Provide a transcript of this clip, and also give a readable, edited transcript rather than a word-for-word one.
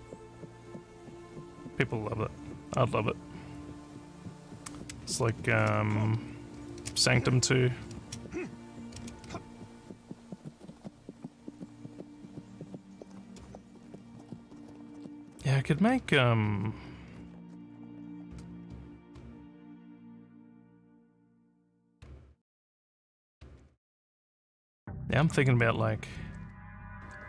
People love it. I love it. It's like Sanctum 2. Yeah, I could make yeah, I'm thinking about like